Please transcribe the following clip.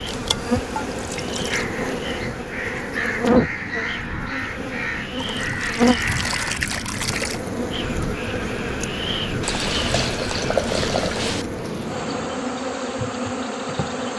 (no speech)